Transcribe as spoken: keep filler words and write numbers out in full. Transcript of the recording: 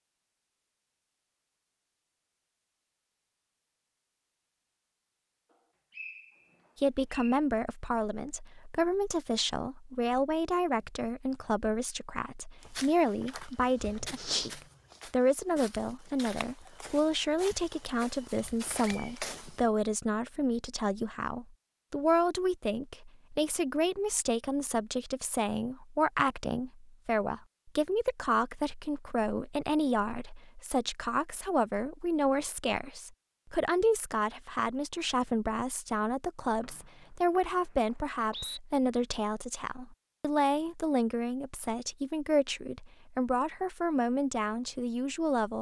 He had become Member of Parliament, government official, railway director, and club aristocrat, merely by dint of cheek. There is another bill, another, who will surely take account of this in some way, though it is not for me to tell you how. The world, we think, makes a great mistake on the subject of saying, or acting, farewell. Give me the cock that can crow in any yard. Such cocks, however, we know are scarce. Could Undie Scott have had Mister Chaffanbrass down at the clubs, there would have been, perhaps, another tale to tell. The delay, the lingering, upset even Gertrude, and brought her for a moment down to the usual level